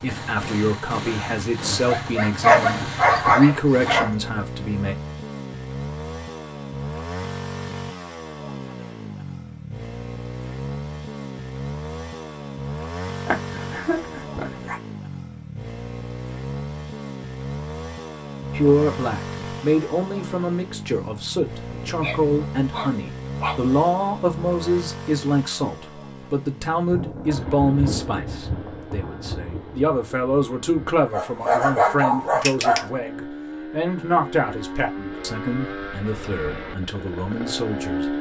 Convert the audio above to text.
If after your copy has itself been examined, recorrections have to be made. Pure black, made only from a mixture of soot, charcoal, and honey. The law of Moses is like salt, but the Talmud is balmy spice, they would say. The other fellows were too clever for my young friend Joseph Wegg, and knocked out his patent. Second and the third, until the Roman soldiers